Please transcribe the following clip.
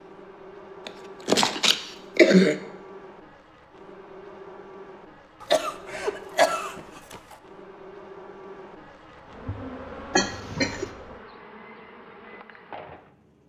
(no speech)